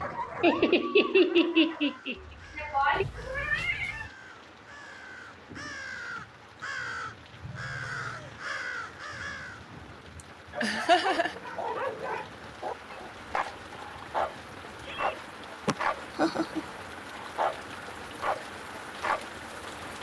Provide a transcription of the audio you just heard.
(no speech)